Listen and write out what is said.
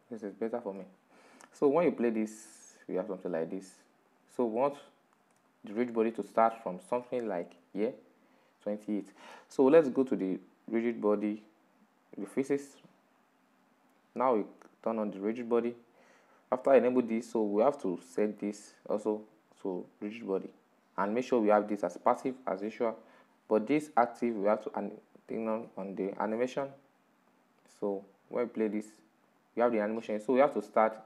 This is better for me. So when you play this, we have something like this. So we want the rigid body to start from something like here, 28. So let's go to the rigid body, the faces. Now we turn on the rigid body. After I enable this, so we have to set this also to rigid body, and make sure we have this as passive as usual, but this active we have to turn on the animation. So when we play this, we have the animation, so we have to start